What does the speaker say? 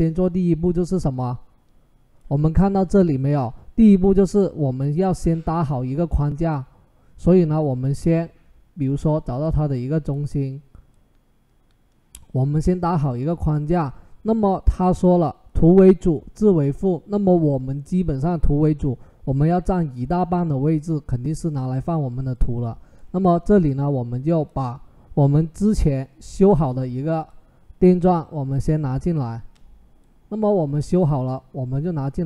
先做第一步就是什么？我们看到这里没有？第一步就是我们要先搭好一个框架，所以呢，我们先比如说找到它的一个中心，我们先搭好一个框架。那么他说了，图为主，字为副。那么我们基本上图为主，我们要占一大半的位置，肯定是拿来放我们的图了。那么这里呢，我们就把我们之前修好的一个电钻，我们先拿进来。那么我们修好了，我们就拿进来。